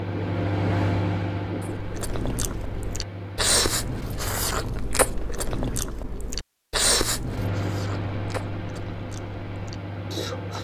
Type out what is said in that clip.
(no speech)